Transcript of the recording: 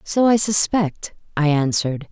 "So I suspect," I answered.